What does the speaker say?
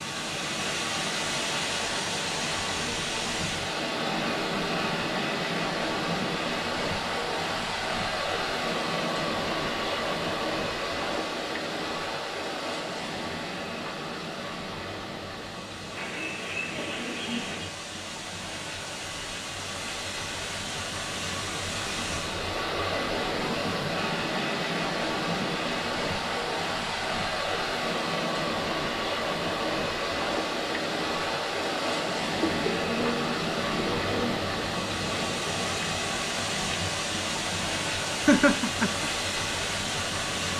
(no speech)